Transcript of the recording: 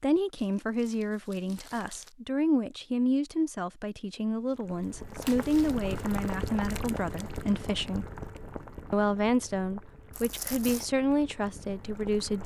Then he came for his year of waiting to us, during which he amused himself by teaching the little ones, smoothing the way for my mathematical brother, and fishing. Noel Vanstone, which could be certainly trusted to produce a